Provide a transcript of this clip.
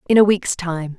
in a week's time.